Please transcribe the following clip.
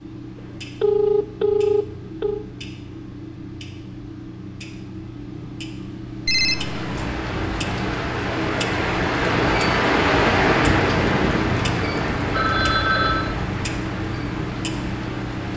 (no speech)